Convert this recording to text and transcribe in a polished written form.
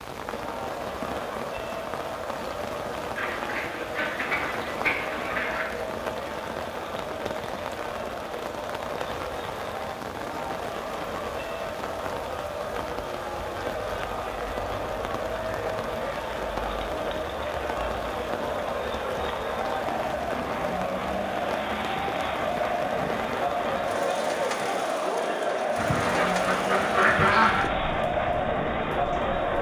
(no speech)